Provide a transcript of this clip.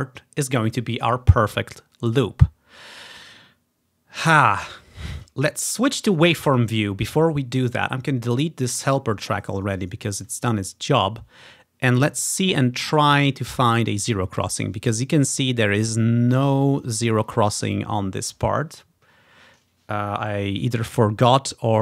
is going to be our perfect loop. Let's switch to waveform view. Before we do that, I'm going to delete this helper track already because it's done its job. And let's see and try to find a zero crossing, because you can see there is no zero crossing on this part. I either forgot or